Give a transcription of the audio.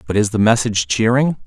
But is the message cheering?